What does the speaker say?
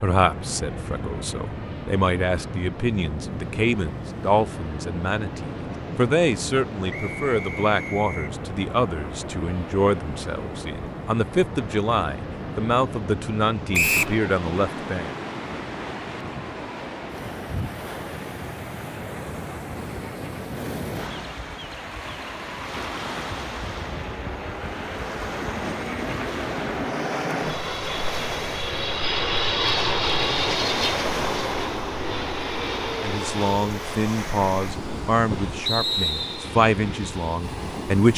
"Perhaps," said Fragoso, "they might ask the opinions of the caimans, dolphins, and manatees, for they certainly prefer the black waters to the others to enjoy themselves in." On the 5th of July, the mouth of the Tunantins appeared on the left bank. Long, thin paws, armed with sharp nails 5 inches long, and which